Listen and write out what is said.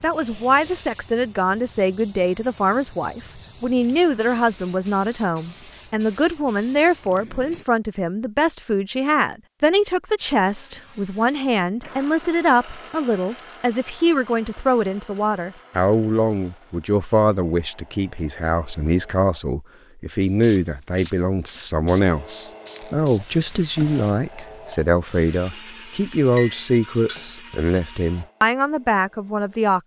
That was why the sexton had gone to say good day to the farmer's wife, when he knew that her husband was not at home, and the good woman therefore put in front of him the best food she had. Then he took the chest with one hand and lifted it up a little, as if he were going to throw it into the water. How long would your father wish to keep his house and his castle if he knew that they belonged to someone else? Oh, just as you like, said Elfrida. Keep your old secrets, and left him lying on the back of one of the oxen.